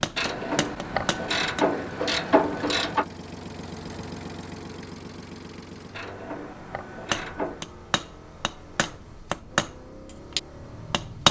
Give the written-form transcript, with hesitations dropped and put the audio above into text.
(no speech)